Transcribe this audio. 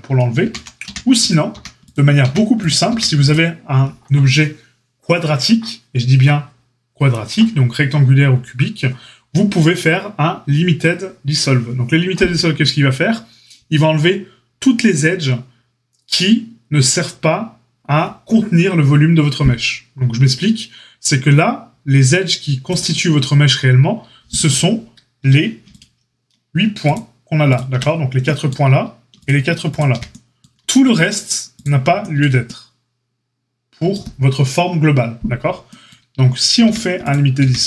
pour l'enlever. Ou sinon, de manière beaucoup plus simple, si vous avez un objet quadratique, et je dis bien quadratique, donc rectangulaire ou cubique, vous pouvez faire un limited dissolve. Donc le limited dissolve, qu'est-ce qu'il va faire? Il va enlever toutes les edges qui ne servent pas à contenir le volume de votre mèche. Donc je m'explique, c'est que là, les edges qui constituent votre mèche réellement, ce sont les 8 points qu'on a là, d'accord? Donc les 4 points là et les 4 points là. Tout le reste n'a pas lieu d'être pour votre forme globale, d'accord? Donc si on fait un limited dissolve,